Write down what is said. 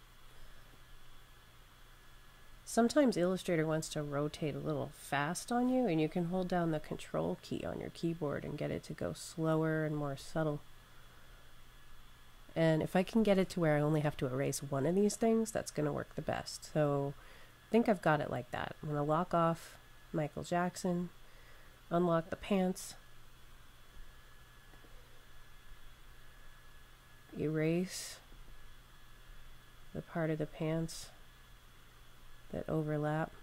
Sometimes Illustrator wants to rotate a little fast on you, and you can hold down the Control key on your keyboard and get it to go slower and more subtle. And if I can get it to where I only have to erase one of these things, that's going to work the best. So I think I've got it like that. I'm going to lock off Michael Jackson, unlock the pants, erase the part of the pants that overlap.